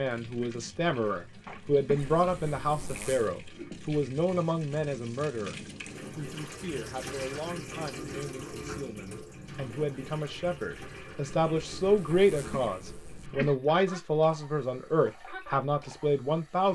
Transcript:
man who was a stammerer, who had been brought up in the house of Pharaoh, who was known among men as a murderer, who through fear had for a long time remained in concealment, and who had become a shepherd, established so great a cause, when the wisest philosophers on earth have not displayed 1,000